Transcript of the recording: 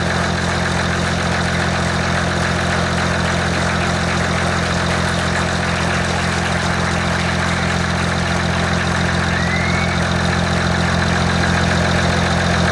(no speech)